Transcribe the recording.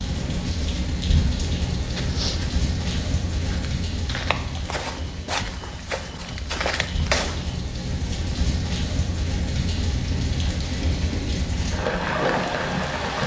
(no speech)